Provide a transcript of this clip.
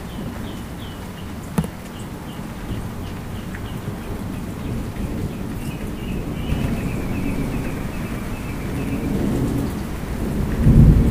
(no speech)